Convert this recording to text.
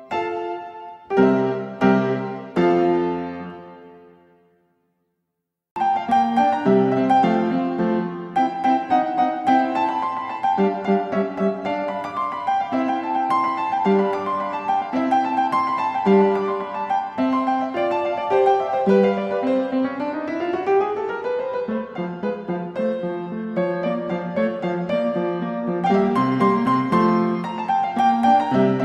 (no speech)